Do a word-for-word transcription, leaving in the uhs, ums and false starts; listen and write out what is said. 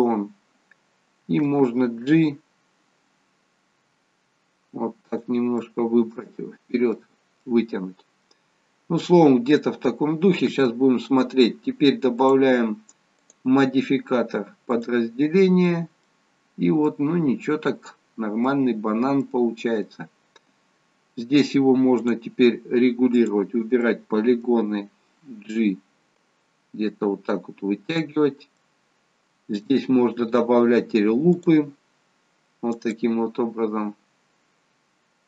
И можно G вот так немножко выбрать его вперед, вытянуть. Ну, словом, где-то в таком духе. Сейчас будем смотреть. Теперь добавляем модификатор подразделения. И вот, ну ничего, так нормальный банан получается. Здесь его можно теперь регулировать, убирать полигоны G. Где-то вот так вот вытягивать. Здесь можно добавлять лупы. Вот таким вот образом.